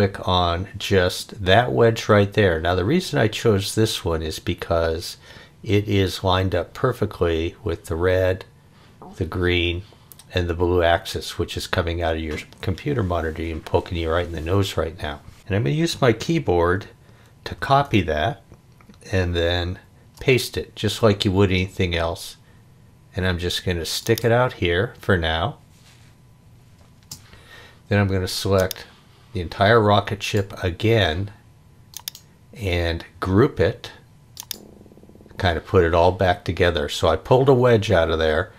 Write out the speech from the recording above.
Click on just that wedge right there. Now the reason I chose this one is because it is lined up perfectly with the red, the green, and the blue axis, which is coming out of your computer monitor and poking you right in the nose right now. And I'm going to use my keyboard to copy that and then paste it just like you would anything else. And I'm just going to stick it out here for now. Then I'm going to select the entire rocket ship again and group it, kind of put it all back together. So I pulled a wedge out of there